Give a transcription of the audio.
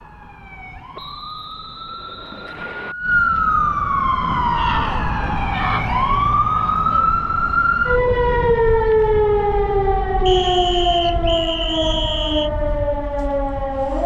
(no speech)